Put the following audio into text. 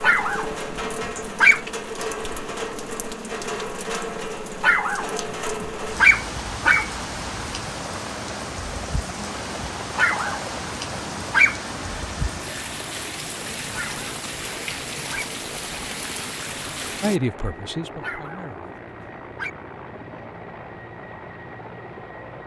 Variety of purposes, but primarily